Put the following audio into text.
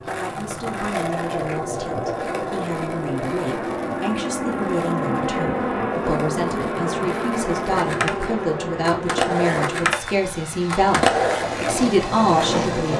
I'm still running near General's tent. He hadn't remained awake, anxiously awaiting their return. The full resentment as to refuse his daughter a privilege without which marriage would scarcely seem valid exceeded all she could